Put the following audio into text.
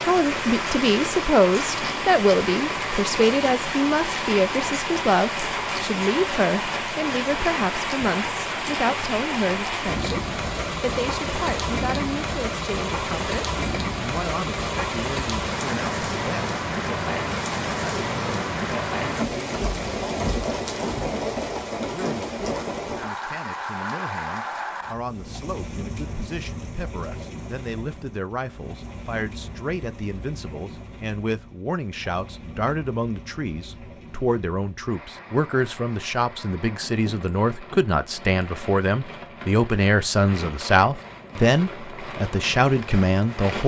However, to be supposed that Willoughby, persuaded as he must be of your sister's love, should leave her, and leave her perhaps for months, without telling her of his friendship; that they should part without a mutual exchange of confidence. And while I'm expecting Willoughby to turn out to be dead, I suppose that accusation is false. The railroad foreman and the mechanics and the mill hands are on the slope in a good position to pepper us." Then they lifted their rifles, fired straight at the Invincibles, and with warning shouts darted among the trees toward their own troops. Workers from the shops in the big cities of the North could not stand before them, the open-air sons of the South. Then, at the shouted command, the